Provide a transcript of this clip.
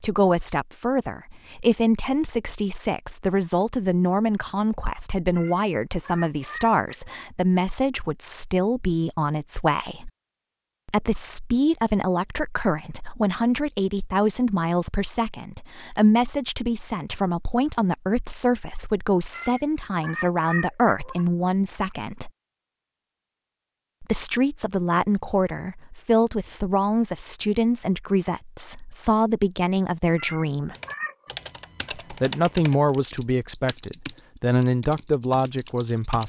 To go a step further, if in 1066 the result of the Norman conquest had been wired to some of these stars, the message would still be on its way. At the speed of an electric current, 180,000 miles per second, a message to be sent from a point on the Earth's surface would go 7 times around the Earth in 1 second. The streets of the Latin Quarter, filled with throngs of students and grisettes, saw the beginning of their dream. That nothing more was to be expected, that an inductive logic was impossible.